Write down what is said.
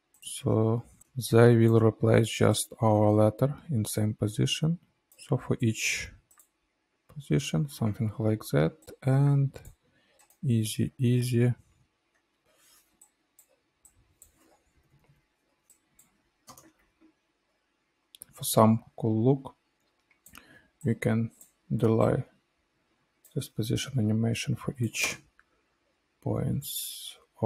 So they will replace just our letter in same position. So for each position, something like that, and easy. For some cool look, we can delay this position animation for each points